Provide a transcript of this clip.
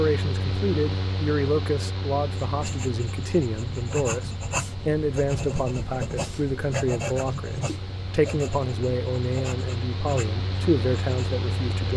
Operations completed, Eurylochus lodged the hostages in Cotinium, in Doris, and advanced upon the Pactus through the country of Philocrates, taking upon his way Orneum and Eupolium, two of their towns that refused to join